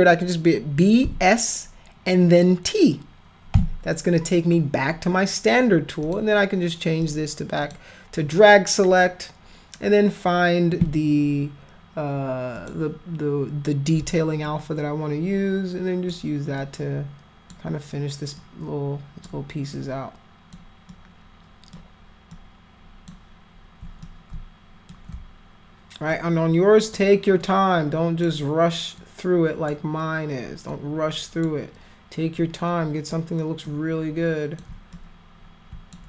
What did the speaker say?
I can just be B, S, and then T. That's going to take me back to my standard tool, and then I can just change this to back to drag select, and then find the detailing alpha that I want to use, and then just use that to kind of finish this little pieces out. Right, and on yours, take your time. Don't just rush through it like mine is. Don't rush through it. Take your time. Get something that looks really good.